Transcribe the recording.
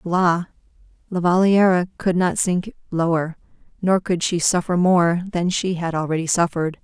La Valliere could not sink lower, nor could she suffer more than she had already suffered.